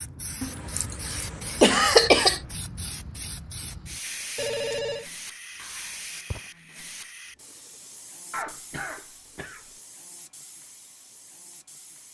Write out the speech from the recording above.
(no speech)